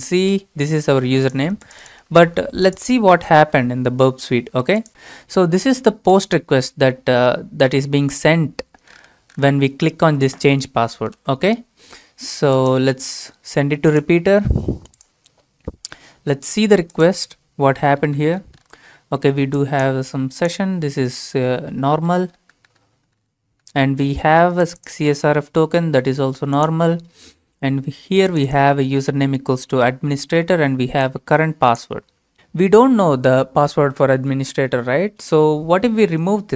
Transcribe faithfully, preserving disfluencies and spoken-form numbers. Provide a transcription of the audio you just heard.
see this is our username, but let's see what happened in the Burp Suite. Okay, so this is the post request that uh, that is being sent when we click on this change password. Okay, so let's send it to repeater. Let's see the request, what happened here. Okay, we do have some session. This is uh, normal, and we have a C S R F token that is also normal, and here we have a username equals to administrator, and we have a current password. We don't know the password for administrator, right? So what if we remove this